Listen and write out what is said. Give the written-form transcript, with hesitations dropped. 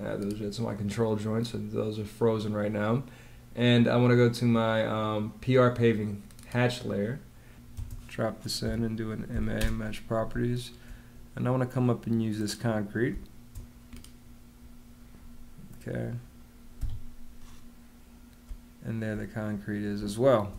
Those are my control joints, so those are frozen right now. And I want to go to my PR paving hatch layer, drop this in and do an MA, match properties, and I want to come up and use this concrete. Okay, and there the concrete is as well.